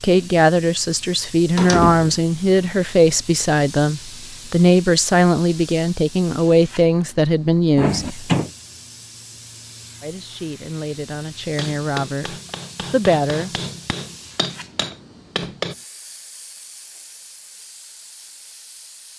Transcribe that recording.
Kate gathered her sister's feet in her arms and hid her face beside them. The neighbors silently began taking away things that had been used. Wiped a sheet and laid it on a chair near Robert. The better.